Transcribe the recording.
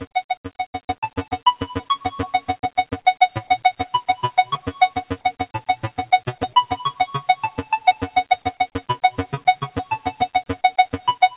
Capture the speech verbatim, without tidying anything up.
(no speech)